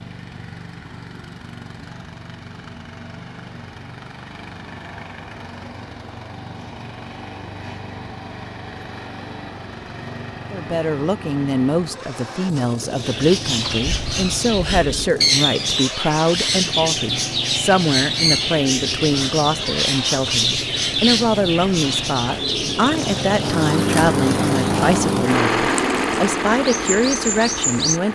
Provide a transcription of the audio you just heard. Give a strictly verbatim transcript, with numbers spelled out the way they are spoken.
Better looking than most of the females of the Blue Country, and so had a certain right to be proud and haughty, somewhere in the plain between Gloucester and Cheltenham, in a rather lonely spot. I, at that time traveling on my bicycle, I spied a curious erection and went